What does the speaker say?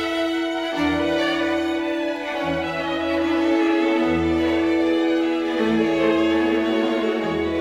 (no speech)